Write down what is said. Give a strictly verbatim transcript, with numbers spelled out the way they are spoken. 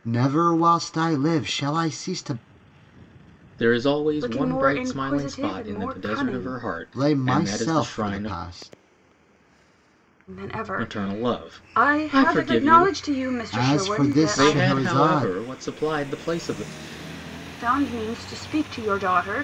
Never whilst I live shall I cease to... There is always Looking one bright smiling spot in the desert cunning. of her heart, Blame and that is the shrine of past. Than ever. Eternal love. I, I have acknowledged to you, Mister As Sherwood, for this they had, however, what supplied the place of it. Found means to speak to your daughter.